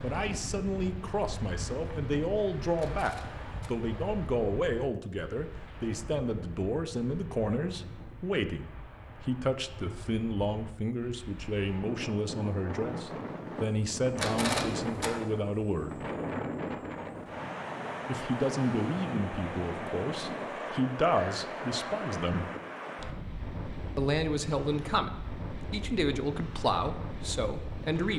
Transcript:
But I suddenly cross myself and they all draw back. Though they don't go away altogether, they stand at the doors and in the corners, waiting. He touched the thin, long fingers which lay motionless on her dress. Then he sat down facing her without a word. If he doesn't believe in people, of course, he does despise them. The land was held in common. Each individual could plow, sow, and reap.